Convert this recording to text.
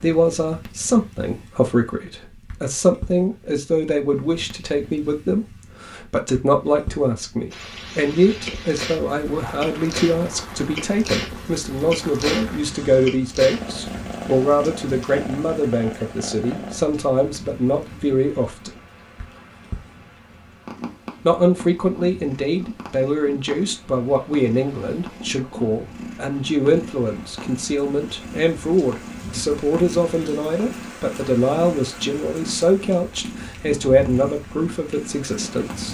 there was a something of regret, a something as though they would wish to take me with them, but did not like to ask me, and yet as though I were hardly to ask to be taken. Mr. Nosnibor used to go to these banks, or rather to the great mother bank of the city, sometimes, but not very often. Not unfrequently, indeed, they were induced by what we in England should call undue influence, concealment, and fraud. Supporters often denied it, but the denial was generally so couched as to add another proof of its existence.